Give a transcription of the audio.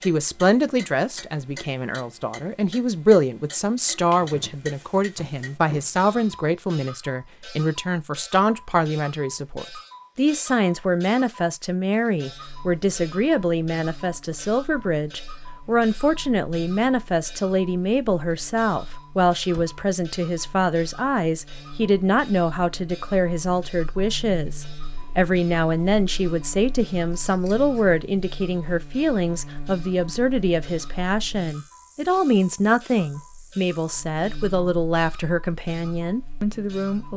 She was splendidly dressed, as became an earl's daughter, and he was brilliant with some star which had been accorded to him by his sovereign's grateful minister in return for staunch parliamentary support. These signs were manifest to Mary, were disagreeably manifest to Silverbridge, were unfortunately manifest to Lady Mabel herself. While she was present to his father's eyes, he did not know how to declare his altered wishes. Every now and then she would say to him some little word indicating her feelings of the absurdity of his passion. "It all means nothing," Mabel said, with a little laugh to her companion. Into the room